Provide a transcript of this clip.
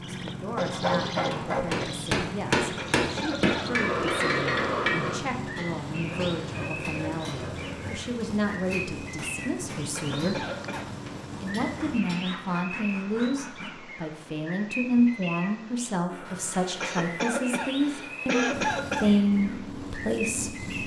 Doris laughed at her and said yes. She preferred to say no and checked along the verge of a finality, for she was not ready to dismiss her suitor. What did Madame Fontaine lose by failing to inform herself of such trifles as these? Fame, place,